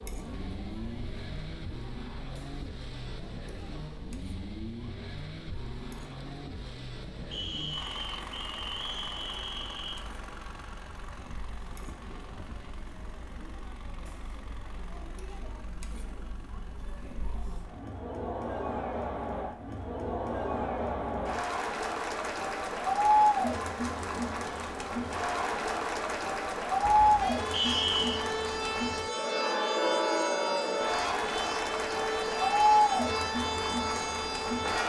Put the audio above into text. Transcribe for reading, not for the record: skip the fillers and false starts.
(no speech)